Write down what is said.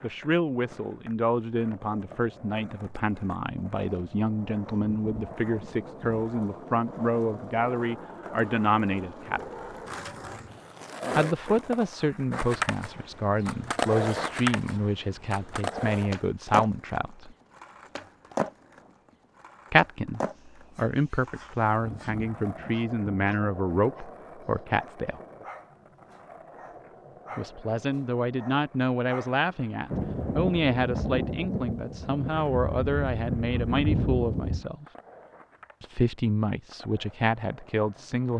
The shrill whistle indulged in upon the first night of a pantomime by those young gentlemen with the figure 6 curls in the front row of the gallery are denominated cattle. At the foot of a certain postmaster's garden flows a stream in which his cat takes many a good salmon trout. Catkins are imperfect flowers hanging from trees in the manner of a rope or cat's tail. It was pleasant, though I did not know what I was laughing at. Only I had a slight inkling that somehow or other I had made a mighty fool of myself. 50 mice which a cat had killed single-handedly